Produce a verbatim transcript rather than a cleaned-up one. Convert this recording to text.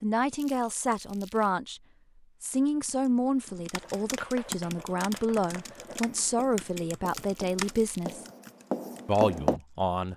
The nightingale sat on the branch, singing so mournfully that all the creatures on the ground below went sorrowfully about their daily business. Volume on